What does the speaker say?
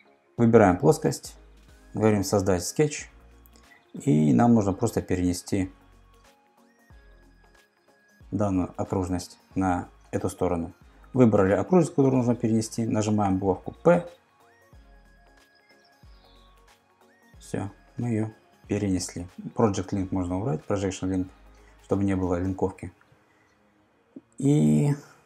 Выбираем плоскость, говорим создать скетч, и нам нужно просто перенести данную окружность на эту сторону. Выбрали окружность, которую нужно перенести, нажимаем буковку P. Все, мы ее перенесли. Project Link можно убрать, Projection Link, чтобы не было линковки. И